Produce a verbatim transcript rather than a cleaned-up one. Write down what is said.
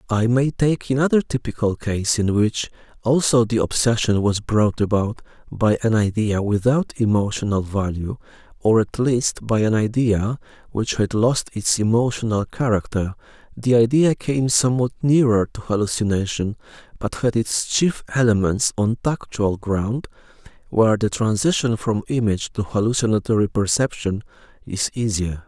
I may take another typical case in which also the obsession was brought about by an idea without emotional value, or at least by an idea which had lost its emotional character. The idea came somewhat nearer to hallucination, but had its chief elements on tactual ground, where the transition from image to hallucinatory perception is easier.